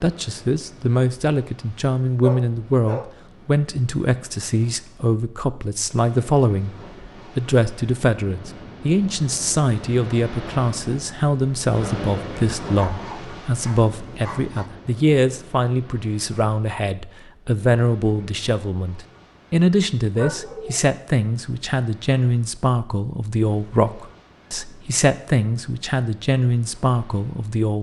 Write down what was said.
Duchesses, the most delicate and charming women in the world, went into ecstasies over couplets like the following, addressed to the Federates. The ancient society of the upper classes held themselves above this law, as above every other. The years finally produce around the head a venerable dishevelment. In addition to this, he said things which had the genuine sparkle of the old rock.